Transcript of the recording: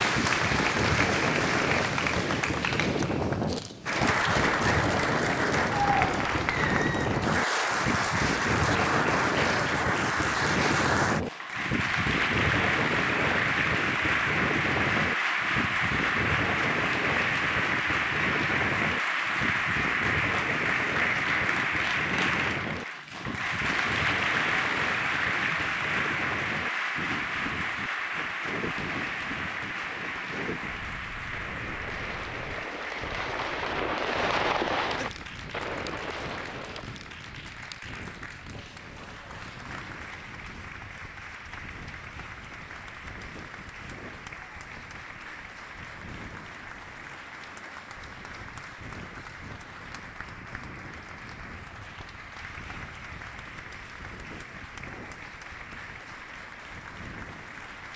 (no speech)